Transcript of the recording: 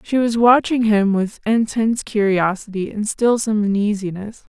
She was watching him with intense curiosity and still some uneasiness.